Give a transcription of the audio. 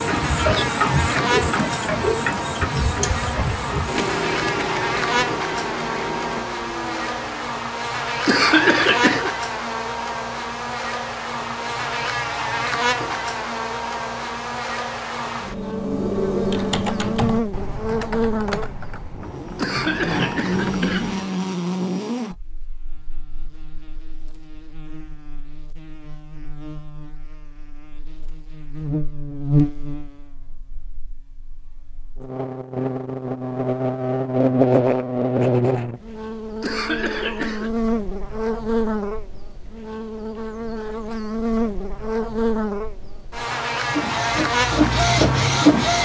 (no speech)